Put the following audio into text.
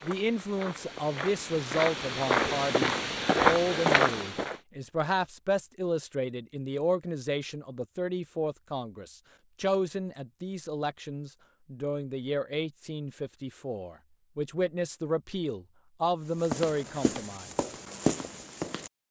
The influence of this result upon parties, old and new, is perhaps best illustrated in the organization of the 34th Congress, chosen at these elections during the year 1854, which witnessed the repeal of the Missouri Compromise.